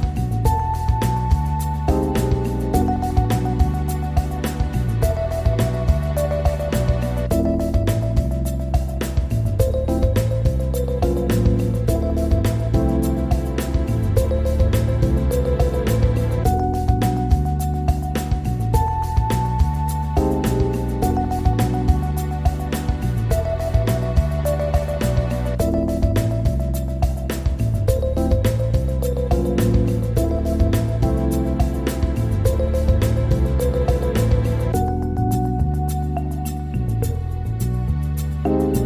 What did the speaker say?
(no speech)